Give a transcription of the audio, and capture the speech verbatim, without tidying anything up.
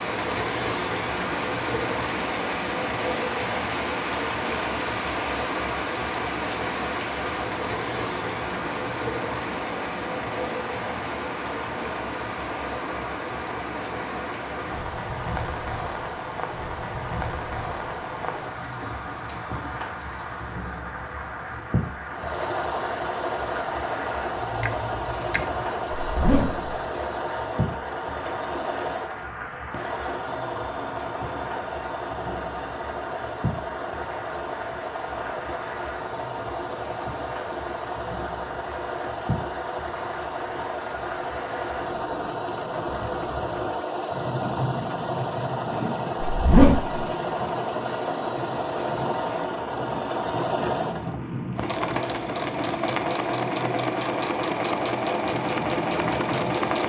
(no speech)